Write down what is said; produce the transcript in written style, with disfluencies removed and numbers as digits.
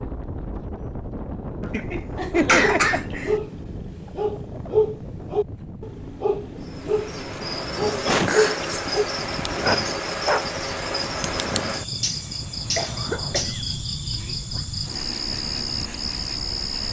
(no speech)